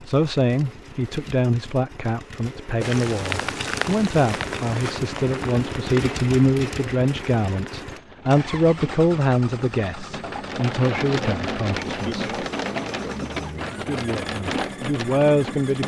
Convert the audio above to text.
So saying, he took down his flat cap from its peg on the wall, and went out, while his sister at once proceeded to remove the drenched garments, and to rub the cold hands of the guests, until she recovered consciousness. Good work, man. These wares can be